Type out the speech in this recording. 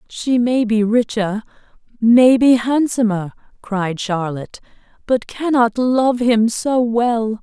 "She may be richer, may be handsomer," cried Charlotte, "but cannot love him so well.